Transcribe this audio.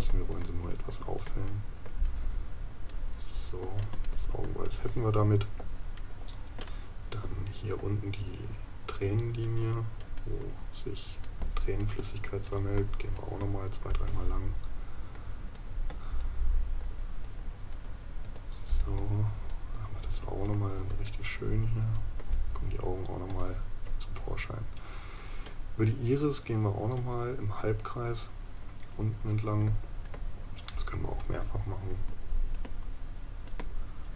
Wir wollen sie nur etwas aufhellen. So, das Augenweiß hätten wir damit. Dann hier unten die Tränenlinie, wo sich Tränenflüssigkeit sammelt. Gehen wir auch nochmal 2-3 Mal lang. So, dann haben wir das auch nochmal richtig schön hier. Kommen die Augen auch nochmal zum Vorschein. Über die Iris gehen wir auch nochmal im Halbkreis unten entlang. Das können wir auch mehrfach machen.